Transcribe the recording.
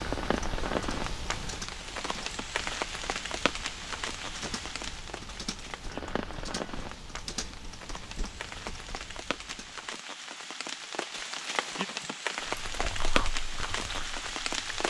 (no speech)